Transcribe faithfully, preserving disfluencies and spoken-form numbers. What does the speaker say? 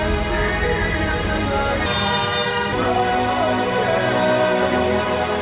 (no speech)